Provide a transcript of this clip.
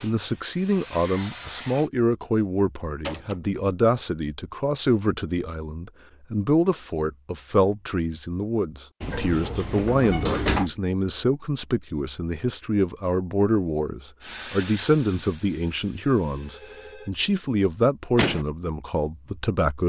In the succeeding autumn a small Iroquois war party had the audacity to cross over to the island and build a fort of felled trees in the woods. It appears that the Wyandot, whose name is so conspicuous in the history of our border wars, are descendants of the ancient Hurons, and chiefly of that portion of them called the Tobacco